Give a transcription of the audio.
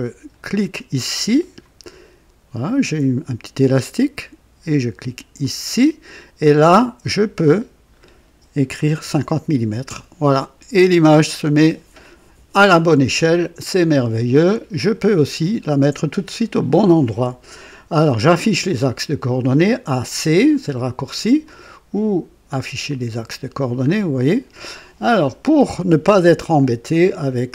Je clique ici, voilà, j'ai un petit élastique, et je clique ici, et là, je peux écrire 50 mm. Voilà, et l'image se met à la bonne échelle, c'est merveilleux. Je peux aussi la mettre tout de suite au bon endroit. Alors, j'affiche les axes de coordonnées, AC, c'est le raccourci, ou afficher les axes de coordonnées, vous voyez. Alors, pour ne pas être embêté avec